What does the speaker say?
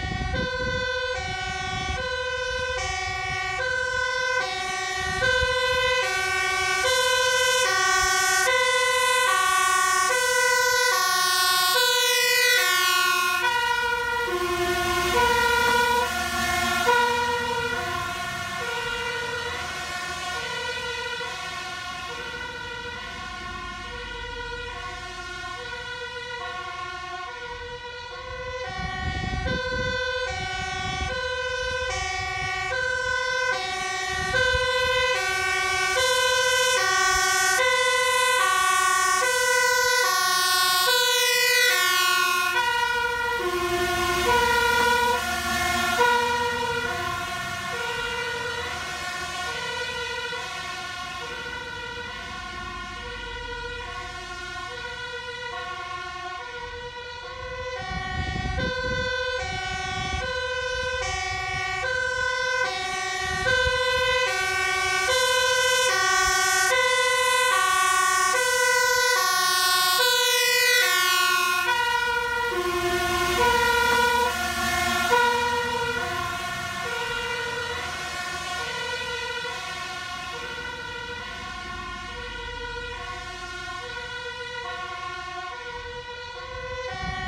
(no speech)